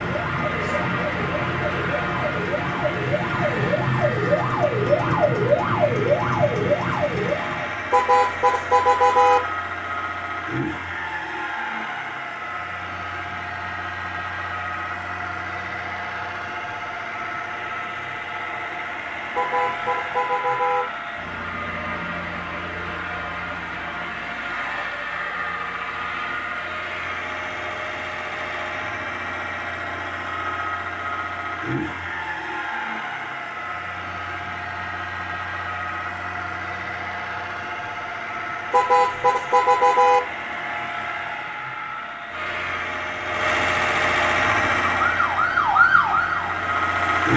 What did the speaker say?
(no speech)